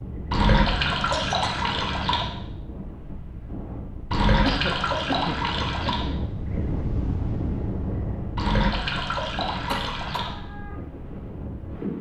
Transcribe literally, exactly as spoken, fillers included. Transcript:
(no speech)